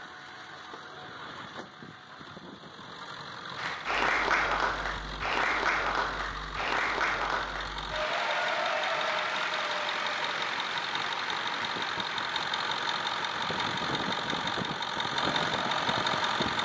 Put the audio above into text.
(no speech)